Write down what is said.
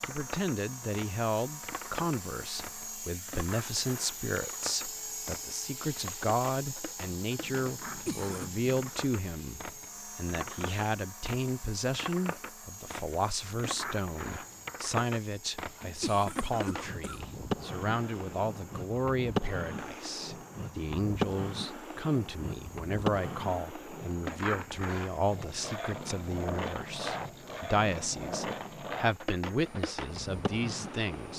He pretended that he held converse with beneficent spirits, that the secrets of God and nature were revealed to him, and that he had obtained possession of the Philosopher's Stone. Sign of it, I saw a palm tree, surrounded with all the glory of paradise. The angels come to me whenever I call, and reveal to me all the secrets of the universe. Dioceses have been witnesses of these things.